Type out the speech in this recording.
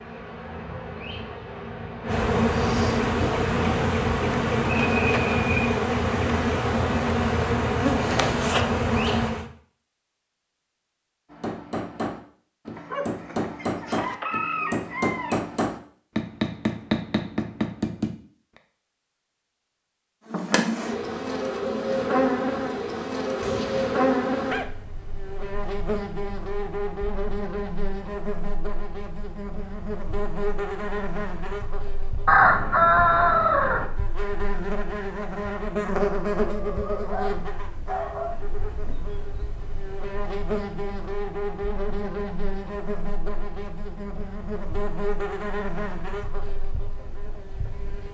(no speech)